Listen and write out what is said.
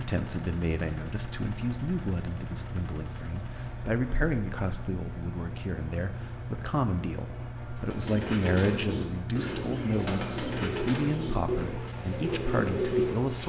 Attempts have been made, I noticed, to infuse new blood into this dwindling frame by repairing the costly old woodwork here and there with common deal, but it was like the marriage of a reduced old noble to a plebeian pauper, and each party to the ill